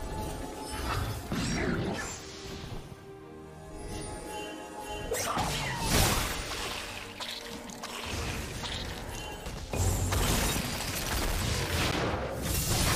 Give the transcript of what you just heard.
(no speech)